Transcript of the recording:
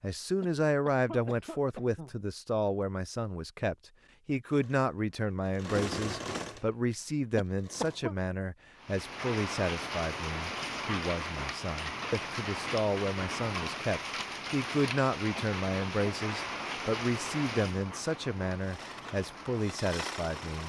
As soon as I arrived, I went forthwith to the stall where my son was kept. He could not return my embraces, but received them in such a manner as fully satisfied me he was my son. To the stall where my son was kept. He could not return my embraces, but received them in such a manner as fully satisfied me